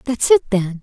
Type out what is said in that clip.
That's it then.